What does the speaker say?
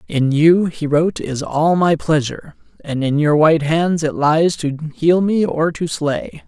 In you, he wrote, is all my pleasure, and in your white hands it lies to heal me or to slay.